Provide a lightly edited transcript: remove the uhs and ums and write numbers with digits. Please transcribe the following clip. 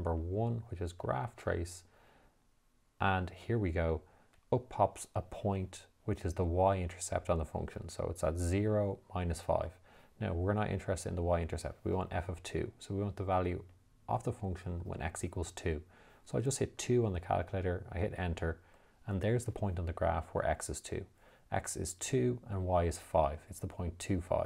number 1, which is graph trace. And here we go. Up pops a point, which is the y-intercept on the function. So it's at 0, -5. Now, we're not interested in the y-intercept. We want f of 2. So we want the value of the function when x equals 2. So I just hit 2 on the calculator, I hit enter, and there's the point on the graph where x is 2. X is 2 and y is 5. It's the point 2, 5.